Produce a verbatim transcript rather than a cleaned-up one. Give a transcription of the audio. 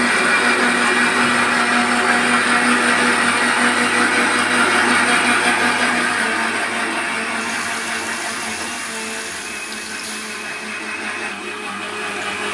(no speech)